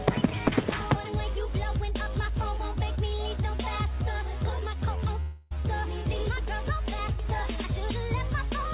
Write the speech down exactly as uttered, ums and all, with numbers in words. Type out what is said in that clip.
(no speech)